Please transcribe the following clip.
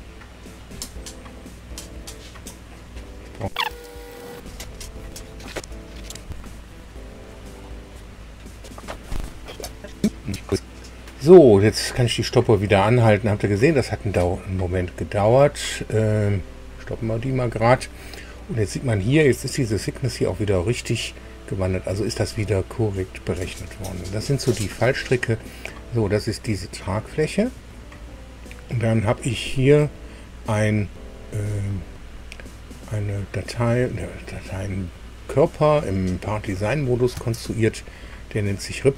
So, jetzt kann ich die Stoppuhr wieder anhalten. Habt ihr gesehen, das hat einen Moment gedauert. Stoppen wir die mal gerade. Und jetzt sieht man hier, jetzt ist diese Thickness hier auch wieder richtig gewandert. Also ist das wieder korrekt berechnet worden. Das sind so die Fallstricke. So, das ist diese Tragfläche. Und dann habe ich hier eine Datei, einen Körper im Part-Design-Modus konstruiert. Der nennt sich RIP